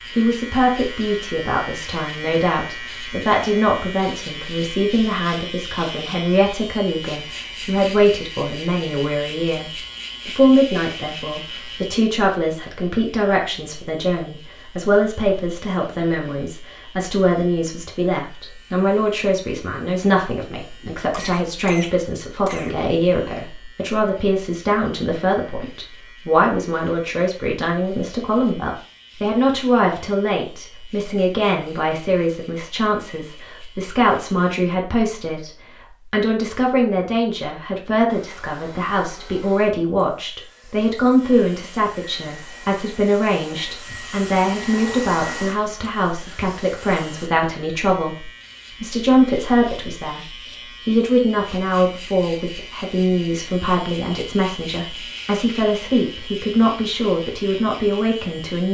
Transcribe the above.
He was a perfect beauty about this time, no doubt, but that did not prevent him from receiving the hand of his cousin Henrietta Kalouga, who had waited for him many a weary year. Before midnight, therefore, the two travellers had complete directions for their journey, as well as papers to help their memories, as to where the news was to be left. "Now my Lord Shrewsbury's man knows nothing of me, except that I had strange business at Fotheringay a year ago. It rather pierces down to the further point. Why was my Lord Shrewsbury dining with Mr. Columbell?" They had not arrived till late, missing again, by a series of mischances, the scouts Marjorie had posted, and on discovering their danger had further discovered the house to be already watched. They had gone through into Staffordshire, as had been arranged, and there had moved about from house to house of Catholic friends without any trouble. Mr. John Fitzherbert was there. He had ridden up an hour before with heavy news from Padley and its messenger. As he fell asleep, he could not be sure that he would not be awakened to a